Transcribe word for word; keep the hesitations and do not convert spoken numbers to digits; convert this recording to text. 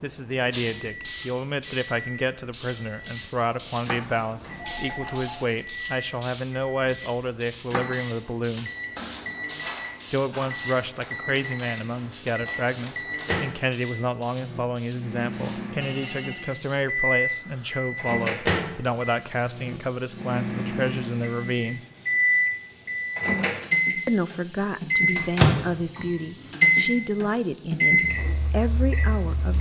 This is the idea, Dick. You'll admit that if I can get to the prisoner and throw out a quantity of ballast equal to his weight, I shall have in no wise altered the equilibrium of the balloon. Joe at once rushed like a crazy man among the scattered fragments, and Kennedy was not long in following his example. Kennedy took his customary place, and Joe followed, but not without casting a covetous glance at the treasures in the ravine. Cardinal forgot to be vain of his beauty. She delighted in it. Every hour of